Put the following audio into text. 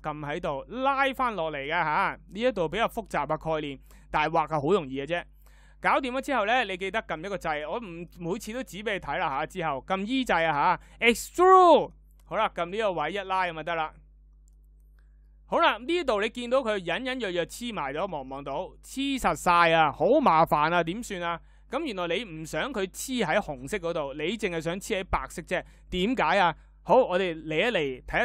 撳喺度拉翻落嚟嘅嚇。呢一度比較複雜嘅概念，但係畫係好容易嘅啫。搞掂咗之後咧，你記得撳一個掣，我唔每次都指俾你睇啦嚇。之後撳 E 掣啊嚇 ，Extrude， 好啦，撳呢個位一拉咁就得啦。好啦，呢度你見到佢隱隱約約黐埋咗，望唔望到？黐實晒啊，好麻煩啊，點算啊？咁原來你唔想佢黐喺紅色嗰度，你淨係想黐喺白色啫。點解啊？好，我哋嚟一嚟睇